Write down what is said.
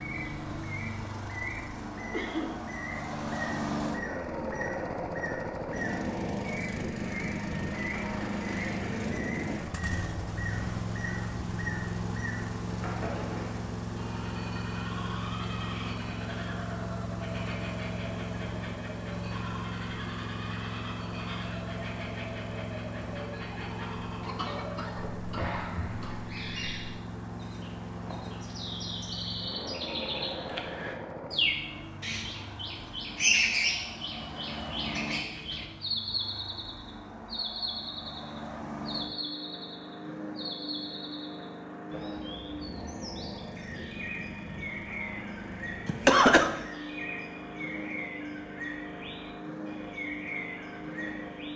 (no speech)